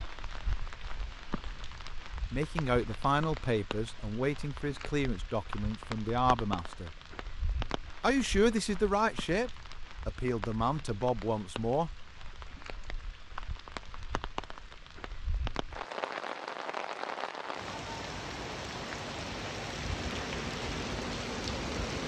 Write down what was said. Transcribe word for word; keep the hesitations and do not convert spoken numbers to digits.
making out the final papers and waiting for his clearance documents from the harbour master. "Are you sure this is the right ship?" appealed the man to Bob once more.